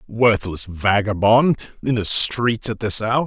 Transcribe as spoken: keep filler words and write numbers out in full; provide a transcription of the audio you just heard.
Worthless vagabond in the streets at this hour.